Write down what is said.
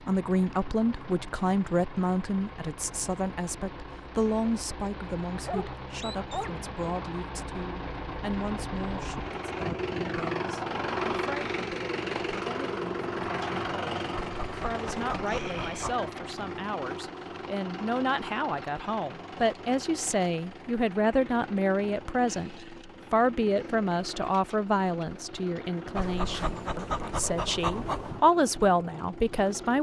On the green upland, which climbed Red Mountain at its southern aspect, the long spike of the monk's hood shot up through its broad-leaved stool, and once more shook its dark green waves. For I was not rightly myself for some hours, and know not how I got home. But, as you say, you had rather not marry at present. Far be it from us to offer violence to your inclination, said she. All is well now, because my